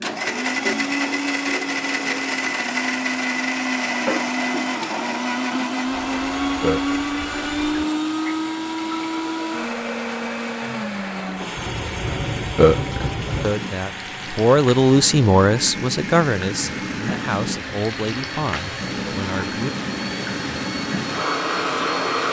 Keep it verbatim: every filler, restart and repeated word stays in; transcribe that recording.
Evet. Evet. That poor little Lucy Morris was a governess in the house of Old Lady Fawn when our beautiful